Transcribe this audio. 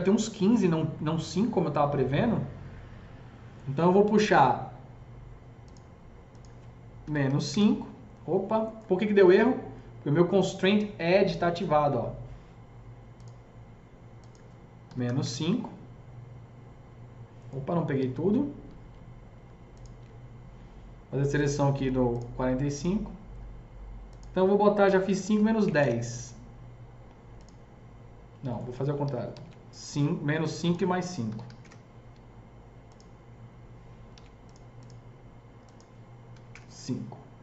ter uns 15, não 5, como eu estava prevendo. Então eu vou puxar menos 5. Opa, por que deu erro? Porque o meu constraint add está ativado, ó. Menos 5. Opa, não peguei tudo. Fazer a seleção aqui do 45. Então eu vou botar, já fiz 5 menos 10. Não, vou fazer ao contrário. Menos 5 e mais 5.